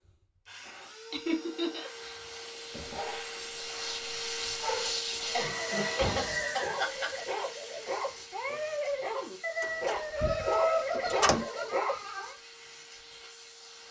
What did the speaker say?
(no speech)